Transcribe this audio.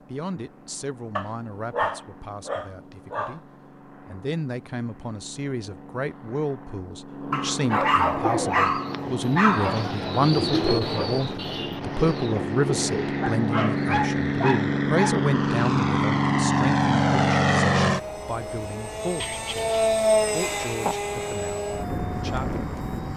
Beyond it, several minor rapids were passed without difficulty, and then they came upon a series of great whirlpools which seemed impassable. It was a new river with wonderful purple water, the purple of river set blending with ocean blue. Fraser went down the river and strengthened the British position by building Fort George at the mouth of the Chatham.